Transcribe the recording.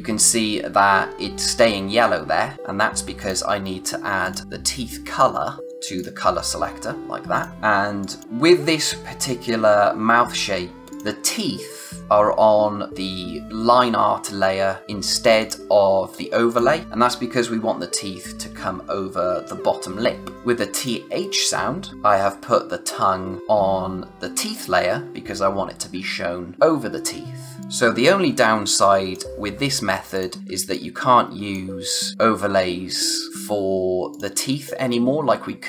You can see that it's staying yellow there, and that's because I need to add the teeth color to the color selector, like that. And with this particular mouth shape, the teeth are on the line art layer instead of the overlay, and that's because we want the teeth to come over the bottom lip. With the TH sound, I have put the tongue on the teeth layer because I want it to be shown over the teeth. So the only downside with this method is that you can't use overlays for the teeth anymore like we